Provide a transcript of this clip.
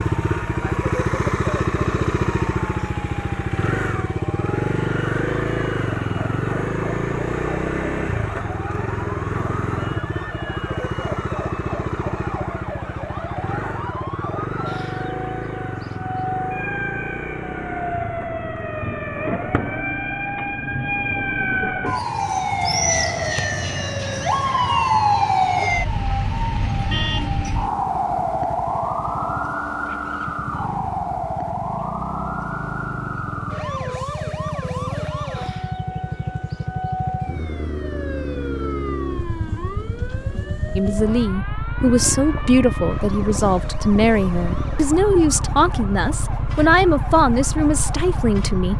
Zali, who was so beautiful that he resolved to marry her. It is no use talking thus. When I am a fawn, this room is stifling to me.